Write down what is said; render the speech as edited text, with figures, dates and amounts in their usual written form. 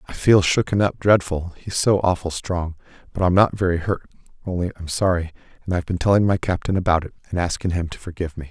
I feel shooken up dreadful. He's so awful strong. But I'm not very hurt. Only I'm sorry, and I've been telling my captain about it and asking him to forgive me.